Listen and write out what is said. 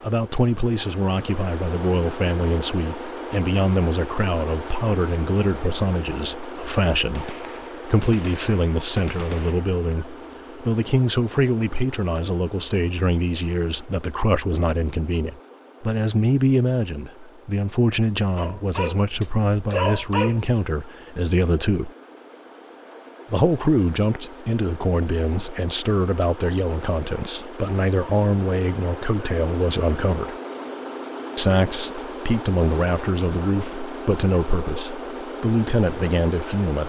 About 20 places were occupied by the royal family and suite, and beyond them was a crowd of powdered and glittered personages of fashion, completely filling the center of the little building, though the king so frequently patronized the local stage during these years that the crush was not inconvenient. But as may be imagined, the unfortunate John was as much surprised by this re-encounter as the other two. The whole crew jumped into the corn bins and stirred about their yellow contents, but neither arm, leg, nor coattail was uncovered. Sacks peeked among the rafters of the roof, but to no purpose. The lieutenant began to fume at